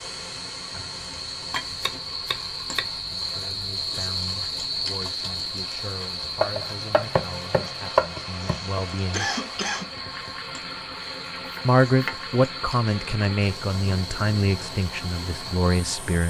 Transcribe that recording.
Towards my future as far as in my power, his happiness and well-being. Margaret, what comment can I make on the untimely extinction of this glorious spirit?